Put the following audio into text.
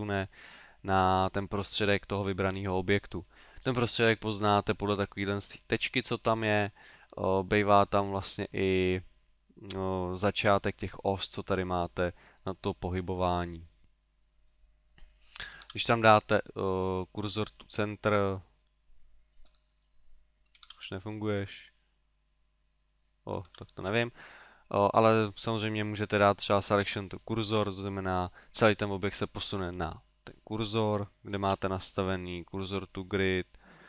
na ten prostředek toho vybraného objektu. Ten prostředek poznáte podle takovýhle tečky, co tam je. Bývá tam vlastně i začátek těch os, co tady máte na to pohybování. Když tam dáte kurzor to center, už nefunguješ, tak to nevím, ale samozřejmě můžete dát třeba selection to kurzor, to znamená celý ten objekt se posune na ten kurzor, kde máte nastavený kurzor to grid,